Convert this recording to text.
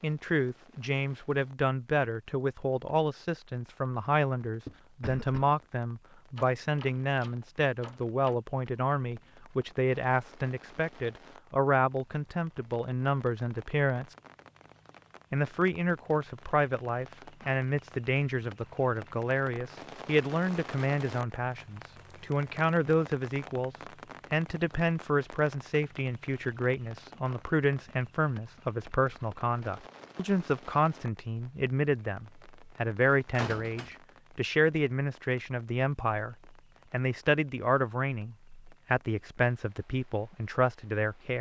In truth, James would have done better to withhold all assistance from the Highlanders than to mock them by sending them, instead of the well appointed army which they had asked and expected, a rabble contemptible in numbers and appearance. In the free intercourse of private life, and amidst the dangers of the court of Galerius, he had learned to command his own passions, to encounter those of his equals, and to depend for his present safety and future greatness on the prudence and firmness of his personal conduct. The indulgence of Constantine admitted them, at a very tender age, to share the administration of the empire, and they studied the art of reigning at the expense of the people entrusted to their care.